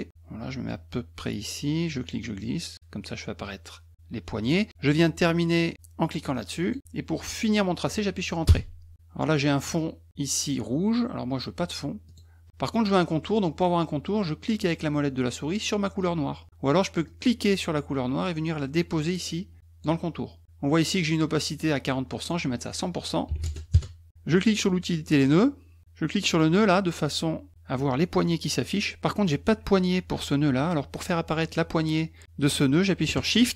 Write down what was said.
Voilà, je me mets à peu près ici, je clique, je glisse, comme ça je fais apparaître les poignées. Je viens de terminer en cliquant là-dessus, et pour finir mon tracé, j'appuie sur Entrée. Alors là j'ai un fond ici rouge, alors moi je veux pas de fond. Par contre je veux un contour, donc pour avoir un contour, je clique avec la molette de la souris sur ma couleur noire. Ou alors je peux cliquer sur la couleur noire et venir la déposer ici, dans le contour. On voit ici que j'ai une opacité à 40%, je vais mettre ça à 100%. Je clique sur l'outil d'éditer les nœuds, je clique sur le nœud là, de façon à voir les poignées qui s'affichent. Par contre j'ai pas de poignée pour ce nœud là, alors pour faire apparaître la poignée de ce nœud, j'appuie sur Shift,